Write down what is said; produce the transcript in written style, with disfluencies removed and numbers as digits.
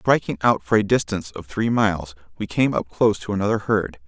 Striking out for a distance of 3 miles, we came up close to another herd.